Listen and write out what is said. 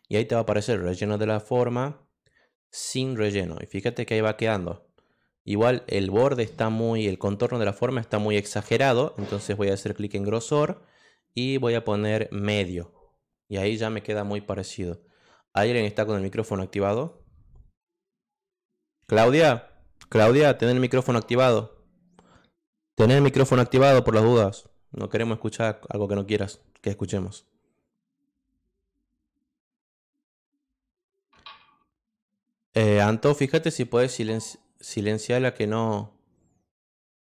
Y ahí te va a aparecer el relleno de la forma sin relleno. Y fíjate que ahí va quedando. Igual el borde está el contorno de la forma está muy exagerado. Entonces voy a hacer clic en grosor y voy a poner medio. Y ahí ya me queda muy parecido. ¿Alguien está con el micrófono activado? Claudia, tenés el micrófono activado. Tenés el micrófono activado por las dudas. No queremos escuchar algo que no quieras que escuchemos. Anto, fíjate si puedes silenciar la que no